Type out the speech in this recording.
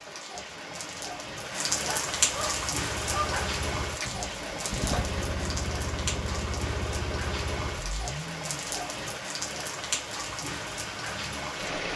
(no speech)